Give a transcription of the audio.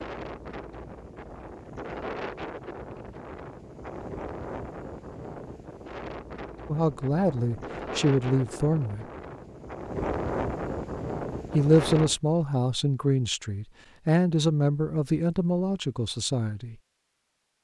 How gladly she would leave Thornwick. He lives in a small house in Green Street and is a member of the Entomological Society.